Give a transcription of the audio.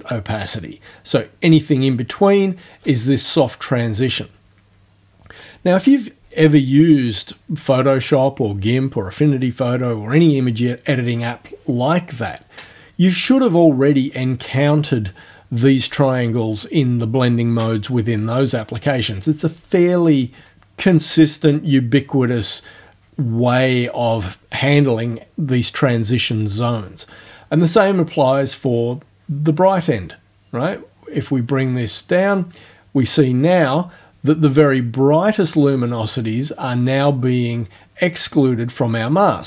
opacity. So anything in between is this soft transition. Now, if you've ever used Photoshop or GIMP or Affinity Photo or any image editing app like that, you should have already encountered these triangles in the blending modes within those applications. It's a fairly consistent, ubiquitous way of handling these transition zones. And the same applies for the bright end, right? If we bring this down, we see now that the very brightest luminosities are now being excluded from our mask.